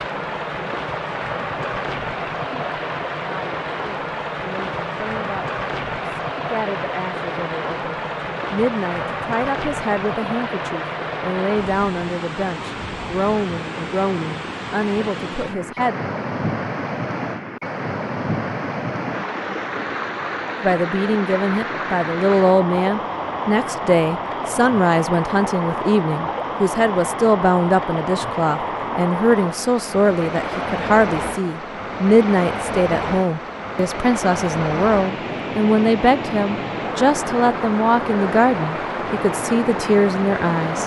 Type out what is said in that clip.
Scattered the ashes over the open. Midnight tied up his head with a handkerchief and lay down under the bench, groaning and groaning, unable to put his head by the beating given him by the little old man. Next day, Sunrise went hunting with Evening, whose head was still bound up in a dishcloth, and hurting so sorely that he could hardly see. Midnight stayed at home, his princesses in the world, and when they begged him just to let them walk in the garden, he could see the tears in their eyes.